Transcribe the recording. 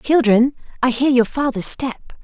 Children, I hear your father's step.